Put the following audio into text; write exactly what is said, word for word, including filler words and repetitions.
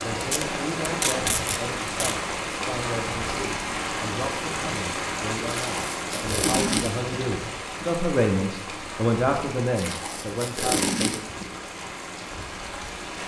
Put off her raiment, and went after the men that went past.